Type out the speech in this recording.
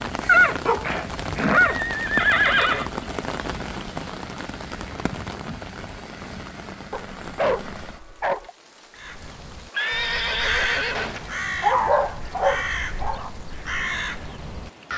(no speech)